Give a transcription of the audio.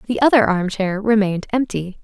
The other armchair remained empty.